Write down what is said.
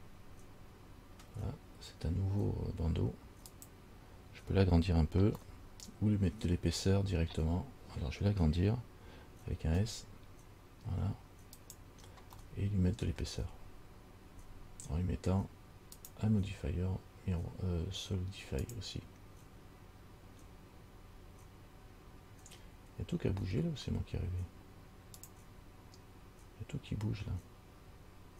Voilà, c'est un nouveau bandeau. Je peux l'agrandir un peu ou lui mettre de l'épaisseur directement. Alors je vais l'agrandir avec un S. Voilà. Et lui mettre de l'épaisseur en lui mettant un modifier solidify aussi. Il y a tout qui a bougé là ou c'est moi qui est arrivé? Il y a tout qui bouge là.